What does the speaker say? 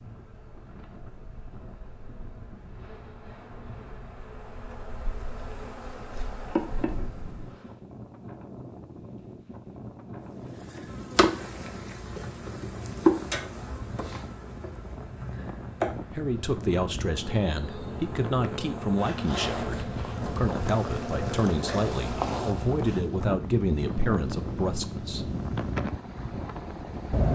Harry took the outstretched hand. He could not keep from liking Shepard. Colonel Talbot, by turning slightly, avoided it without giving the appearance of brusqueness.